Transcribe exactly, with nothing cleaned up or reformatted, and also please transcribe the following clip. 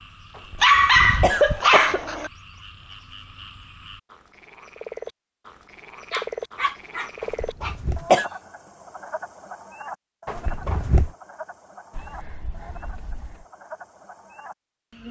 (no speech)